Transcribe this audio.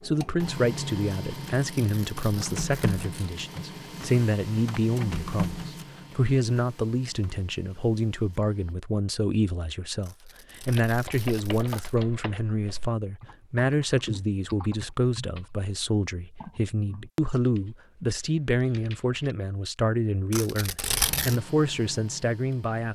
So the prince writes to the abbot, asking him to promise the second of the conditions, saying that it need be only a promise, for he has not the least intention of holding to a bargain with one so evil as yourself, and that after he has won the throne from Henry his father, matters such as these will be disposed of by his soldiery, if need be. Halloo, the steed bearing the unfortunate man was started in real earnest, and the foresters sent staggering by after